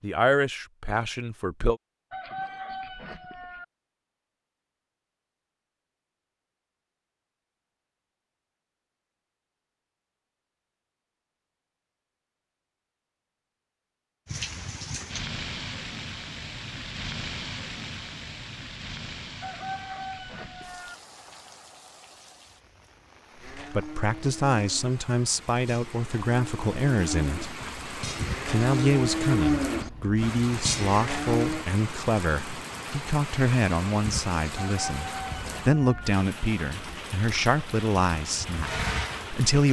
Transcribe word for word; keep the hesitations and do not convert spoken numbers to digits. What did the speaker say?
The Irish passion for pilgrimage. But practiced eyes sometimes spied out orthographical errors in it. Thénardier was cunning, greedy, slothful, and clever. He cocked her head on one side to listen, then looked down at Peter, and her sharp little eyes snapped, until he